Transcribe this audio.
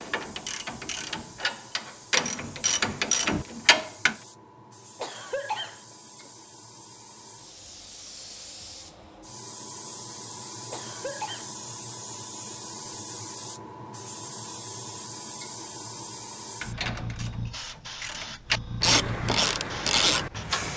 (no speech)